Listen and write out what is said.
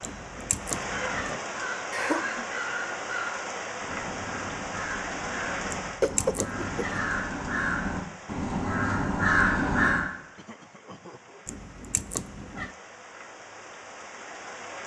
(no speech)